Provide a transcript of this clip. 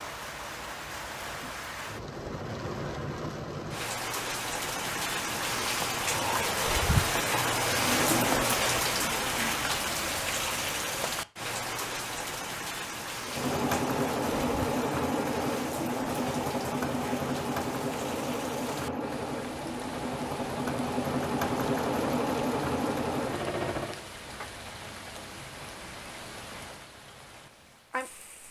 (no speech)